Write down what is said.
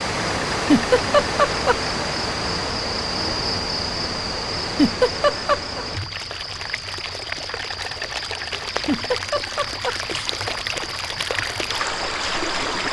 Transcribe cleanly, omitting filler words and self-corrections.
(no speech)